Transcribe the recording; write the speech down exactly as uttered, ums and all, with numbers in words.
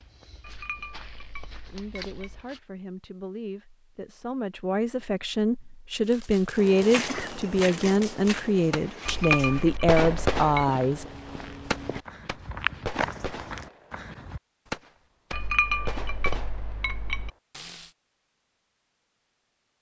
that it was hard for him to believe that so much wise affection should have been created to be again uncreated. Named the Arab's eyes.